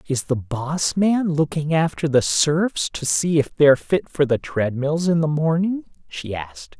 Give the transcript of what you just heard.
Is the boss man looking after the serfs to see if they're fit for the treadmills in the morning? She asked.